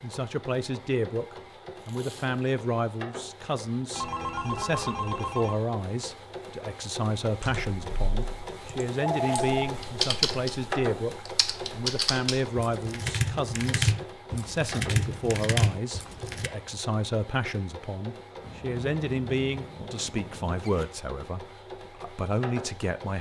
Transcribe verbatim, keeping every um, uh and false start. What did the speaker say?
In such a place as Deerbrook, and with a family of rivals, cousins, incessantly before her eyes, to exercise her passions upon, she has ended in being, in such a place as Deerbrook, and with a family of rivals, cousins, incessantly before her eyes, to exercise her passions upon, she has ended in being, to speak five words however, but only to get my